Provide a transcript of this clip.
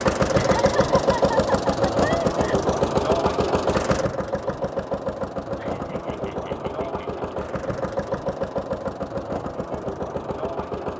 (no speech)